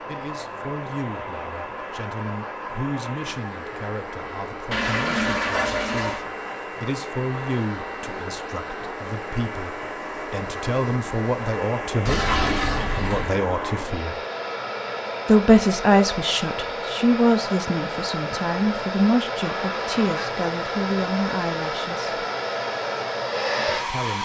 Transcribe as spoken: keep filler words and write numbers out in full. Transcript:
It is for you, now, gentlemen, whose mission and character are the proclamations of the truth. It is for you to instruct the people, and to tell them for what they ought to hope, and what they ought to fear. Though Bess's eyes were shut, she was listening for some time, for the moisture of tears gathered heavy on her eyelashes. Karen